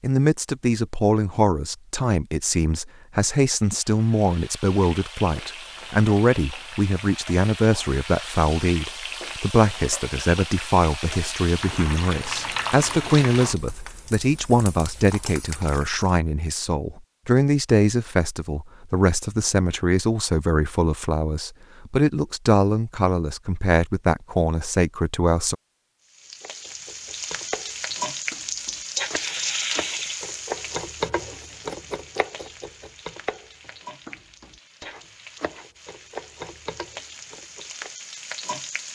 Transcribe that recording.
In the midst of these appalling horrors, time, it seems, has hastened still more in its bewildered flight, and already we have reached the anniversary of that foul deed, the blackest that has ever defiled the history of the human race. As for Queen Elizabeth, let each one of us dedicate to her a shrine in his soul. During these days of festival, the rest of the cemetery is also very full of flowers, but it looks dull and colourless compared with that corner sacred to our soul.